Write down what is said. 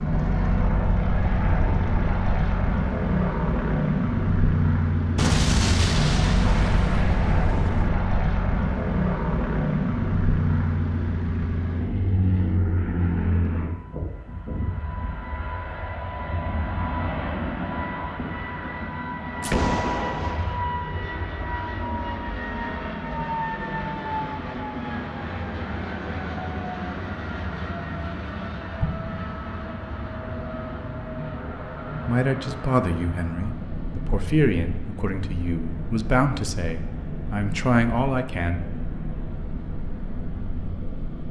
Might I just bother you, Henry? The Porphyrion, according to you, was bound to say, "I am trying all I can